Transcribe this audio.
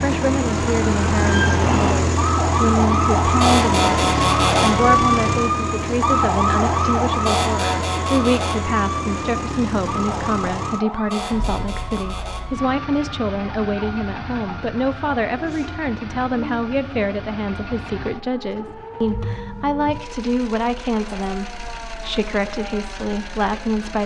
Fresh women appeared in the harems of the elders, women who pined and wept, and bore upon their faces the traces of an unextinguishable horror. 3 weeks had passed since Jefferson Hope and his comrades had departed from Salt Lake City. His wife and his children awaited him at home, but no father ever returned to tell them how he had fared at the hands of his secret judges. "I like to do what I can for them," she corrected hastily, laughing in spite